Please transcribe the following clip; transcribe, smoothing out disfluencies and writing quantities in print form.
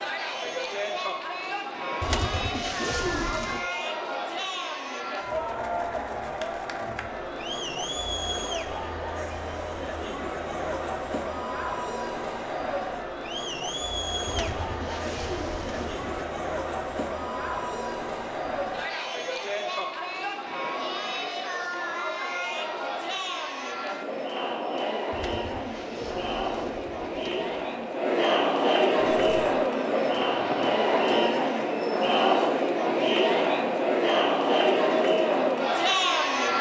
(no speech)